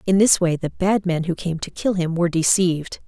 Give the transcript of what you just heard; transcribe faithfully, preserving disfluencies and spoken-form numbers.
In this way, the bad men who came to kill him were deceived.